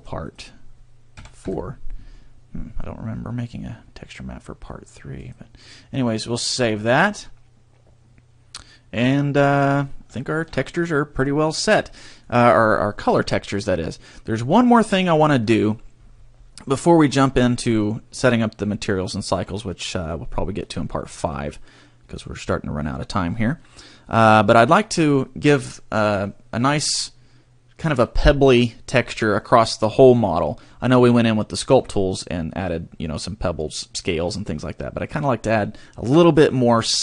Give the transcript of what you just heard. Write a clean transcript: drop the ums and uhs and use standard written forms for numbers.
part 4. I don't remember making a texture map for part 3, but anyways, we'll save that. And I think our textures are pretty well set. Our color textures, that is. There's one more thing I want to do before we jump into setting up the materials and cycles, which we'll probably get to in part 5 because we're starting to run out of time here. But I'd like to give a nice kind of a pebbly texture across the whole model. I know we went in with the sculpt tools and added, some pebbles, scales, and things like that, but I kind of like to add a little bit more